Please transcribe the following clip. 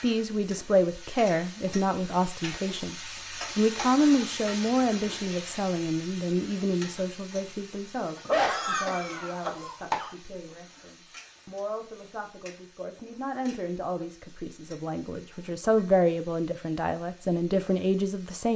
These we display with care, if not with ostentation, and we commonly show more ambition of excelling in them than even in the social virtues themselves, which are in reality of such superior excellence. Moral philosophical discourse need not enter into all these caprices of language, which are so variable in different dialects, and in different ages of the same.